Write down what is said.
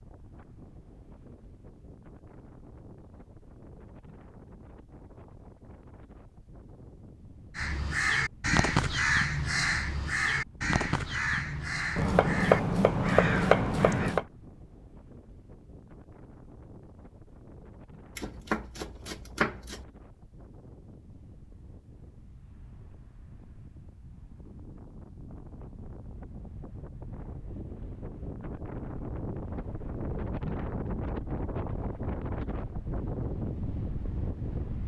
(no speech)